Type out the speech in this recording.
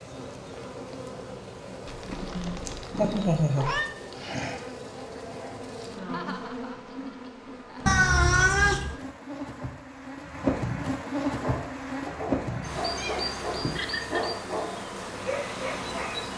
(no speech)